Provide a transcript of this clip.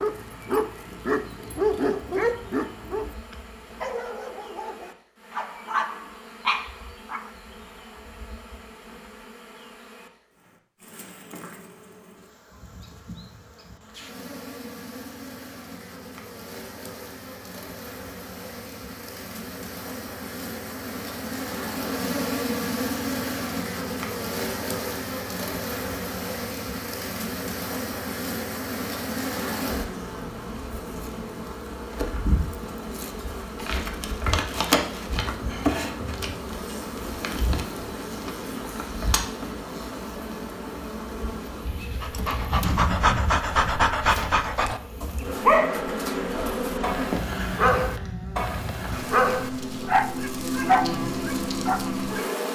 (no speech)